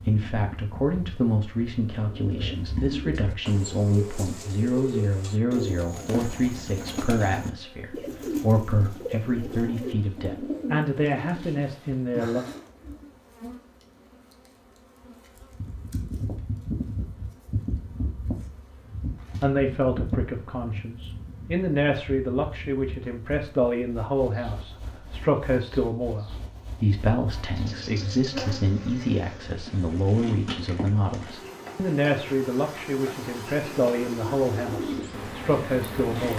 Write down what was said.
In fact, according to the most recent calculations, this reduction is only 0.0000436 per atmosphere, or per every 30 feet of depth. And they have to nest in their... And they felt a prick of conscience. In the nursery, the luxury which had impressed Dolly in the whole house struck her still more. These ballast tanks exist within easy access in the lower reaches of the Nautilus. In the nursery, the luxury which had impressed Dolly in the whole house struck her still more.